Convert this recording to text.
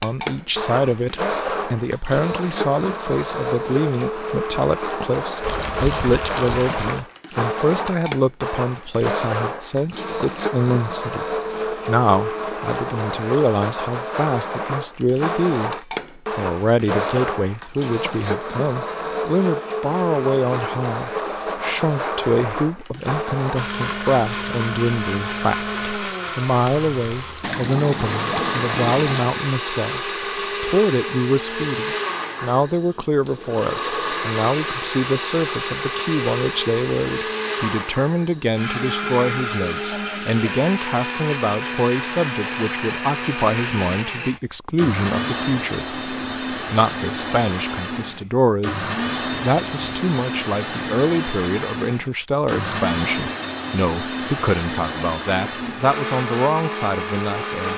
on each side of it, and the apparently solid face of the gleaming metallic cliffs islet was opening. When first I had looked upon the place I had sensed its immensity. Now I began to realize how vast it must really be. For already the gateway through which we had come glimmered far away on high, shrunk to a hoop of incandescent brass and dwindling fast. A mile away was an opening in the valley mountainous wall. Toward it we were speeding. Now they were clear before us, and now we could see the surface of the cube on which they rode. He determined again to destroy his notes, and began casting about for a subject which would occupy his mind to the exclusion of the future. Not the Spanish conquistadores. That was too much like the early period of interstellar expansion. No, he couldn't talk about that. That was on the wrong side of the knife edge.